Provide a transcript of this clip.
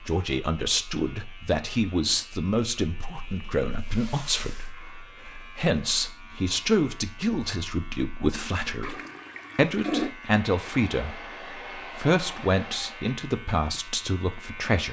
Georgie understood that he was the most important grown-up in Oxford. Hence he strove to gild his rebuke with flattery. Edward and Elfrida first went into the past to look for treasure.